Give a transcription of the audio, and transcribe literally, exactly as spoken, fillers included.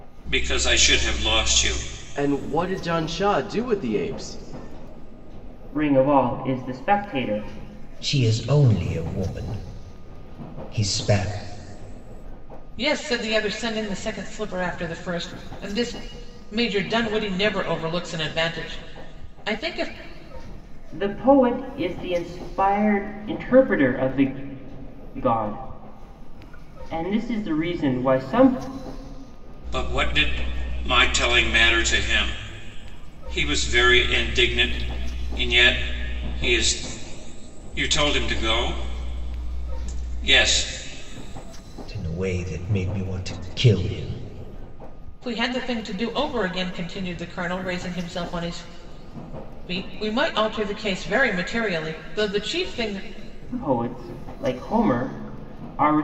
Because I should have lost you. And what did Jansha do with the apes? Ring of All is the spectator. She is only a woman. He spat. Yes, said the other, sending the second slipper after the first. And this Major Dunwoody never overlooks an advantage. I think if... The poet is the inspired interpreter of the god. And this is the reason why some... But what did my telling matter to him? He was very indignant, and yet he is... You told him to go? Yes. In a way that made me want to kill him. If we had the thing to do over again, continued the Colonel, raising himself on his feet, we might alter the case very materially, though the chief thing... Poets, like Homer, are